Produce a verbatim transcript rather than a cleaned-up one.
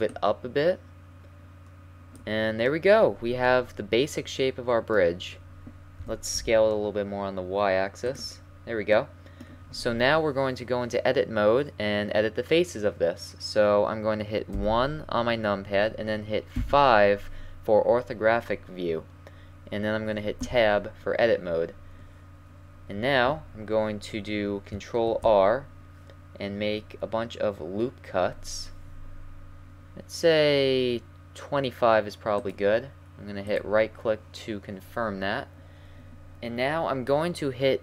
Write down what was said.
it up a bit. And there we go. We have the basic shape of our bridge. Let's scale it a little bit more on the y-axis. There we go. So now we're going to go into edit mode and edit the faces of this. So I'm going to hit one on my numpad and then hit five for orthographic view. And then I'm going to hit tab for edit mode. And now I'm going to do control R and make a bunch of loop cuts. Let's say twenty-five is probably good. I'm going to hit right click to confirm that. And now I'm going to hit